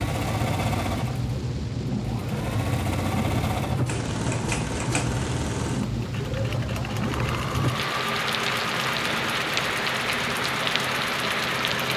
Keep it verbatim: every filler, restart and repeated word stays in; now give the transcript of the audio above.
(no speech)